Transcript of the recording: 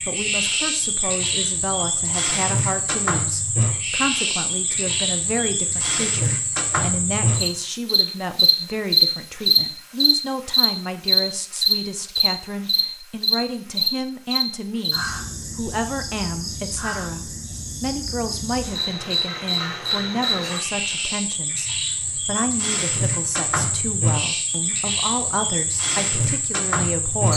But we must first suppose Isabella to have had a heart to lose, consequently to have been a very different creature, and in that case she would have met with very different treatment. Lose no time, my dearest, sweetest Catherine, in writing to him and to me, whoever am, etc. Many girls might have been taken in, for never were such attentions, but I knew the fickle sex too well. Of all others, I particularly abhor